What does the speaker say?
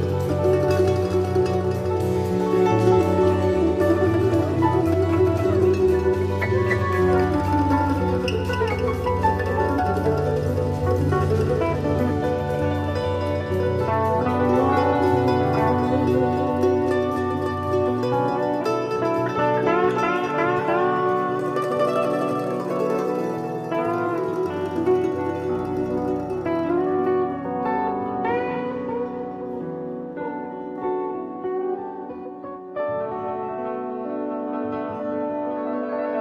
(no speech)